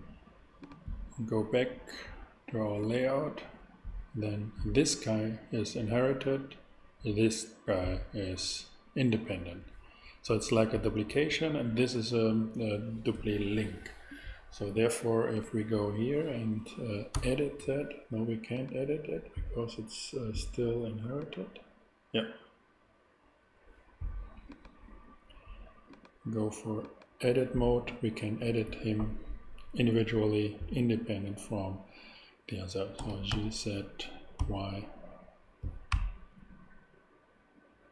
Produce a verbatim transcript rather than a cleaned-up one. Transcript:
Go back to our layout. Then this guy is inherited, this guy is independent. So it's like a duplication, and this is a, a duplicate link. So therefore, if we go here and uh, edit that, no, we can't edit it because it's uh, still inherited. Yeah. Go for edit mode. We can edit him individually, independent from the other. So G Z Y